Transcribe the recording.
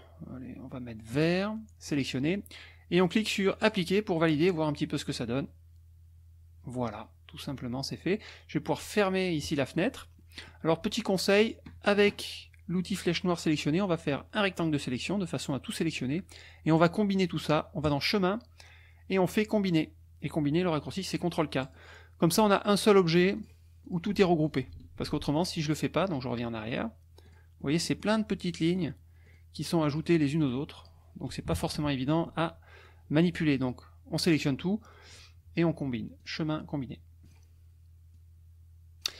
Allez, on va mettre vert, sélectionner, et on clique sur appliquer pour valider, voir un petit peu ce que ça donne. Voilà, tout simplement c'est fait. Je vais pouvoir fermer ici la fenêtre. Alors petit conseil, avec l'outil flèche noire sélectionné, on va faire un rectangle de sélection de façon à tout sélectionner, et on va combiner tout ça, on va dans chemin, et on fait combiner. Et combiner, le raccourci c'est CTRL-K. Comme ça on a un seul objet où tout est regroupé. Parce qu'autrement, si je le fais pas, donc je reviens en arrière, vous voyez c'est plein de petites lignes qui sont ajoutées les unes aux autres. Donc c'est pas forcément évident à manipuler. Donc on sélectionne tout et on combine. Chemin combiné.